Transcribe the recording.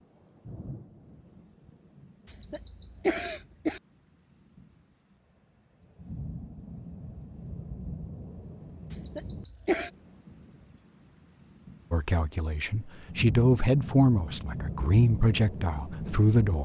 For calculation, she dove headforemost like a green projectile through the door.